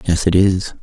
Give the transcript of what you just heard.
Yes, it is.